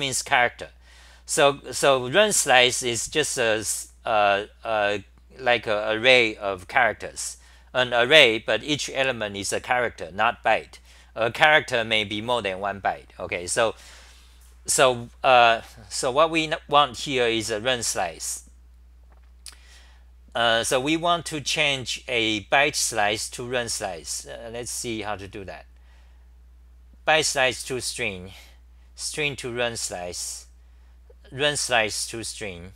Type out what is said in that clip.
means character. So run slice is just like an array of characters. An array, but each element is a character, not byte. A character may be more than 1 byte. Okay, so what we want here is a run slice. So we want to change a byte slice to run slice. Let's see how to do that. Byte slice to string, string to run slice to string.